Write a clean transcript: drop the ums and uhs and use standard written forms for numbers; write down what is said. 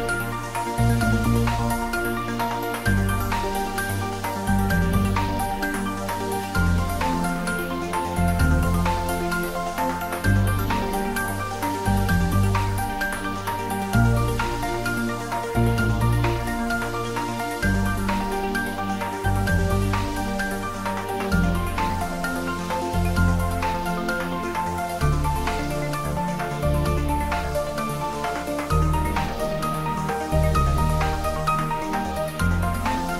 (no speech)